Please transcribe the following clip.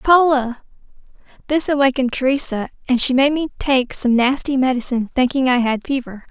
Paula! This awakened Teresa, and she made me take some nasty medicine thinking I had fever.